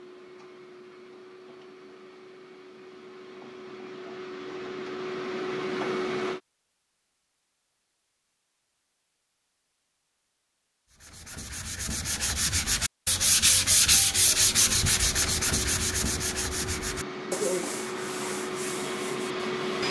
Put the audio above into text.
(no speech)